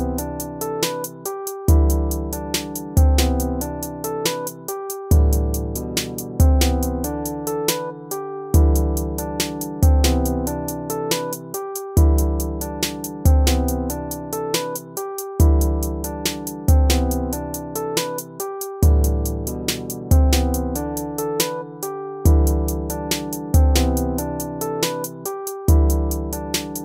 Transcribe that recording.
(no speech)